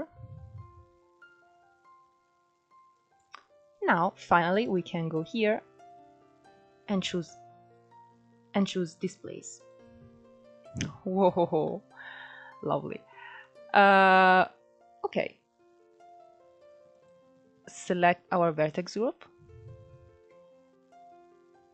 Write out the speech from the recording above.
Now, finally, we can go here and choose displays. Whoa, lovely. Okay. Select our vertex group.